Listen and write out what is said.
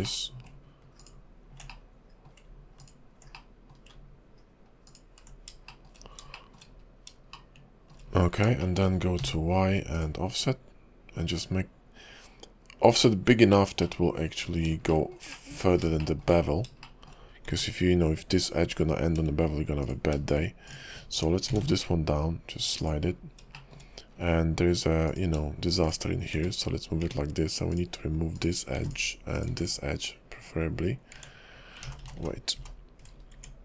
Okay, and then go to Y and offset, and just make offset big enough that will actually go further than the bevel. Because if if this edge gonna end on the bevel, you're gonna have a bad day. So let's move this one down, just slide it. And there's a, disaster in here, so let's move it like this. And we need to remove this edge and this edge, preferably. Wait.